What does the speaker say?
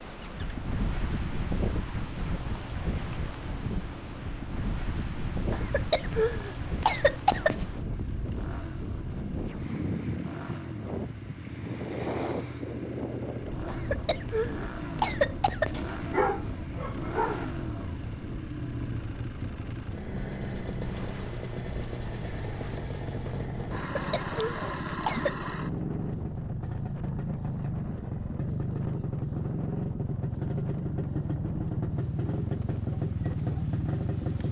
(no speech)